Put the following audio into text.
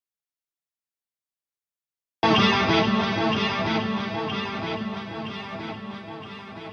(no speech)